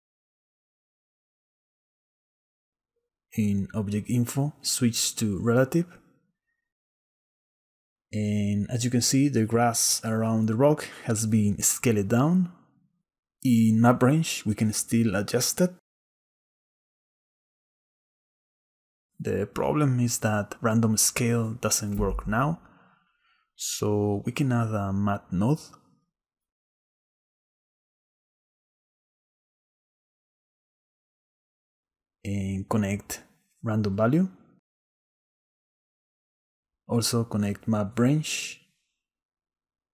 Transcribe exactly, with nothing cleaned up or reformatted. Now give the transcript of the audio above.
In object info, switch to relative. And as you can see, the grass around the rock has been scaled down. In map range, we can still adjust it. The problem is that random scale doesn't work now, so we can add a math node. And connect random value. Also connect map range.